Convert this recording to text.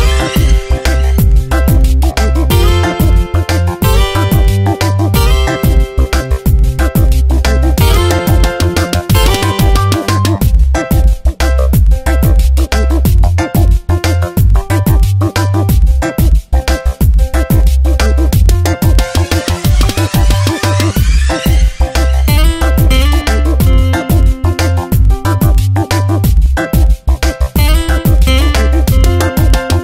(no speech)